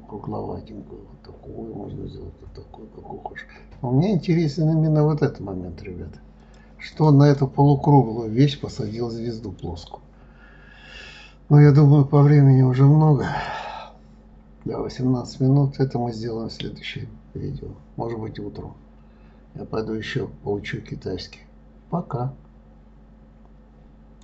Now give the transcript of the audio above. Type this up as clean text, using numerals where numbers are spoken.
кругловатенькую, вот такую можно сделать, вот такую, какую хочешь. Но мне интересен именно вот этот момент, ребята. Что он на эту полукруглую вещь посадил звезду плоскую. Но я думаю, по времени уже много. Да, 18 минут. Это мы сделаем в следующем видео. Может быть, утром. Я пойду еще поучу китайский. Пока.